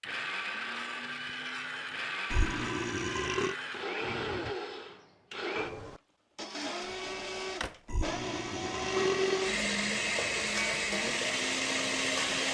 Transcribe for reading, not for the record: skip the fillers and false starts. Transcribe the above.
(no speech)